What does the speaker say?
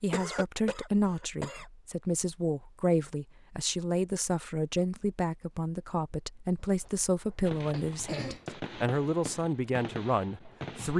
"He has ruptured an artery," said Mrs. Waugh, gravely, as she laid the sufferer gently back upon the carpet and placed the sofa pillow under his head. And her little son began to run. 3